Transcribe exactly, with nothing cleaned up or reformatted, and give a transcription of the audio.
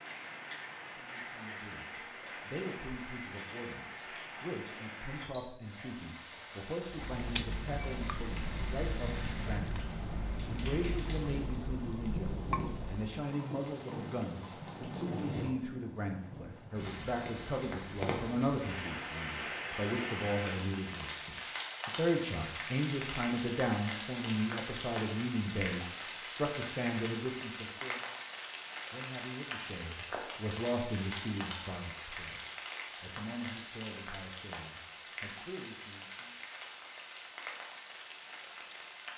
They were three pieces of ordnance, which, in Pencroft's entreaty, were hoisted by means of tackling springs right up to the ground. Embrasures were made between the window, and the shining muzzles of the guns could soon be seen through the granite cliff, whose back was covered with blood from another confused wound, by which the ball had eluded the skin. The third shot, aimed this time at the downs forming the upper side of Union Bay, struck the sand at a distance of four. When having ricocheted, was lost in the sea of violent spray, as the man who sailed the palisade had clearly seen.